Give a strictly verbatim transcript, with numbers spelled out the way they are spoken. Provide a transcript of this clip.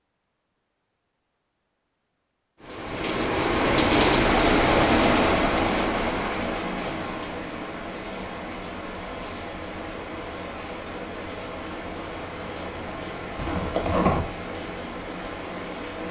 (no speech)